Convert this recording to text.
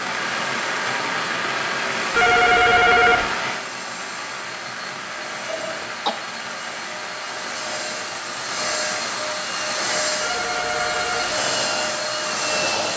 (no speech)